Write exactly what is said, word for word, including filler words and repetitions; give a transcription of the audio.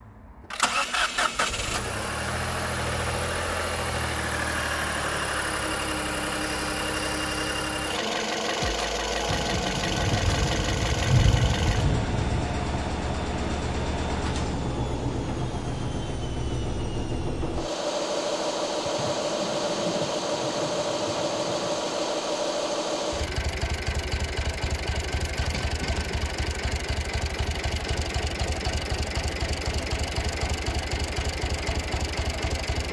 (no speech)